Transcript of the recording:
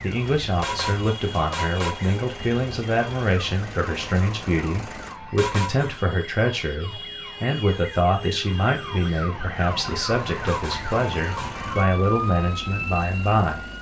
The English officer looked upon her with mingled feelings of admiration for her strange beauty, with contempt for her treachery, and with the thought that she might be made perhaps the subject of his pleasure by a little management by and by.